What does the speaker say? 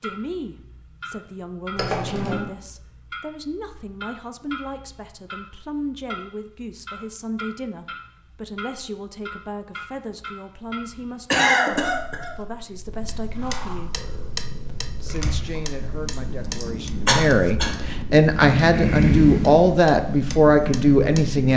"Dear me," said the young woman when she heard this, "there is nothing my husband likes better than plum jelly with goose for his Sunday dinner, but unless you will take a bag of feathers for your plums he must do without, for that is the best I can offer you." Since Jane had heard my declaration to Mary, and I had to undo all that before I could do anything